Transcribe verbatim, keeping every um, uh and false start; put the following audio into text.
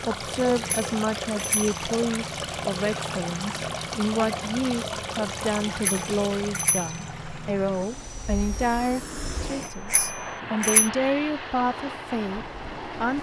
observe as much as ye please of excellence in what ye have done to the glory of God. I wrote an entire treatise on the interior path of faith and